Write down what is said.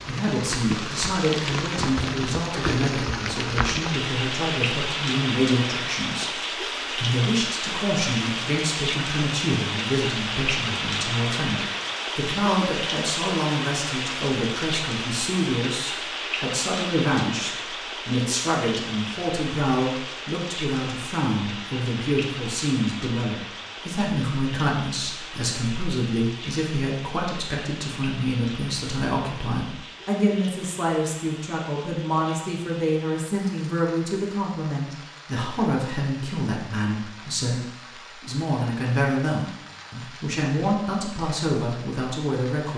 decided to wait until the result of the medical consultation before he tried to effect new major instructions. He wished to caution you against taking prematurely and visiting the picture movement to our friend. The cloud that had so long rested over Cresco Vesuvius had suddenly vanished, and its rugged and haughty brow looked without a frown over the beautiful scenes below. He thanked me for my kindness, as composedly as if he had quite expected to find me in the place that I occupied. Again Mrs. Sliderskew chuckled, but modesty forbade her assenting verbally to the compliment. The horror of having killed that man, he said, is more than I can bear alone, which I am warned not to pass over without a word of record.